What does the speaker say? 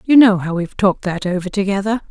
You know how we've talked that over together.